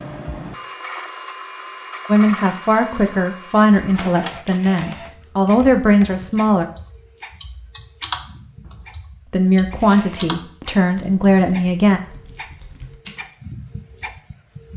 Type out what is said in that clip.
Women have far quicker, finer intellects than men, although their brains are smaller than mere quantity. Turned and glared at me again.